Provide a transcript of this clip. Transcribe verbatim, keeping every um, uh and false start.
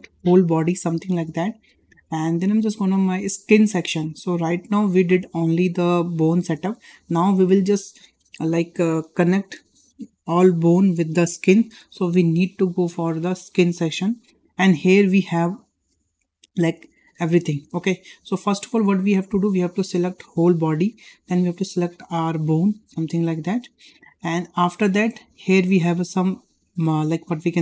whole body, something like that. And then I'm just going to my skin section. So right now we did only the bone setup. Now we will just uh, like uh, connect all bone with the skin. So we need to go for the skin section, and here we have like everything. Okay, so first of all, what we have to do, we have to select whole body, then we have to select our bone, something like that. And after that, here we have some uh, like what we can